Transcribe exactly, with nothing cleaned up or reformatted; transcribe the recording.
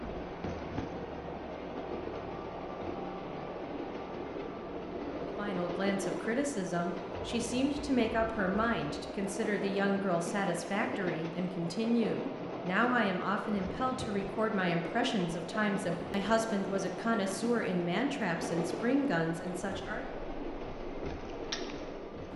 Final glance of criticism, she seemed to make up her mind to consider the young girl satisfactory and continued. Now I am often impelled to record my impressions of times that my husband was a connoisseur in man-traps and spring guns and such art.